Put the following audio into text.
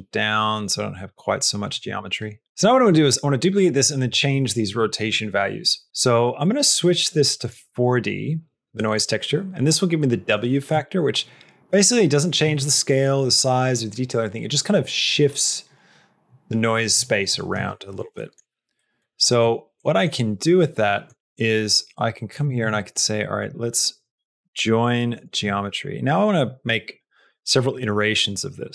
down so I don't have quite so much geometry. So now what I'm gonna do is I wanna duplicate this and then change these rotation values. So I'm gonna switch this to 4D, the noise texture, and this will give me the W factor, which basically doesn't change the scale, the size, or the detail or anything. It just kind of shifts the noise space around a little bit. So what I can do with that is I can come here and I could say, all right, let's join geometry. Now I want to make several iterations of this.